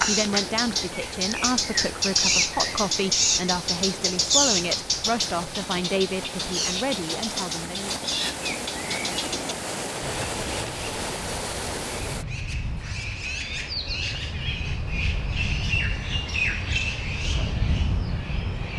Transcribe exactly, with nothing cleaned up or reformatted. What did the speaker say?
He then went down to the kitchen, asked the cook for a cup of hot coffee, and after hastily swallowing it, rushed off to find David, Kitty and Reddy and tell them that he...